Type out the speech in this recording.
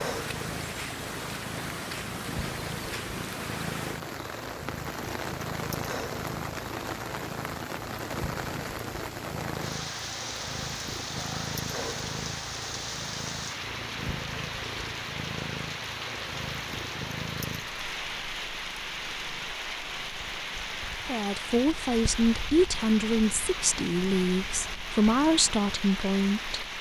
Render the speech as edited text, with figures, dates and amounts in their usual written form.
At 4,860 leagues from our starting point,